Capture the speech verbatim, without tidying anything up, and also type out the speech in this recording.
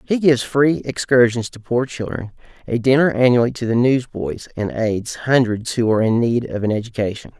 He gives free excursions to poor children, a dinner annually to the newsboys, and aids hundreds who are in need of an education.